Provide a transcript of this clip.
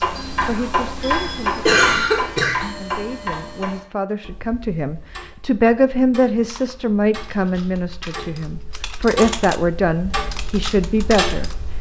So he persuaded him to go to his father, and bade him, when his father should come to him, to beg of him that his sister might come and minister to him, for if that were done he should be better.